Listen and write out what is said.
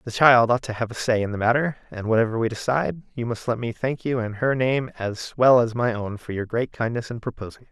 The child ought to have a say in the matter, and whatever we decide, you must let me thank you in her name as well as my own for your great kindness in proposing.